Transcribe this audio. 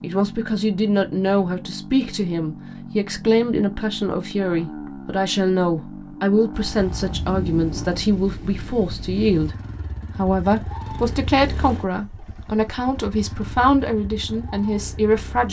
It was because you did not know how to speak to him," he exclaimed in a passion of fury. "But I shall know. I will present such arguments that he will be forced to yield." However, he was declared conqueror, on account of his profound erudition and his irrefragable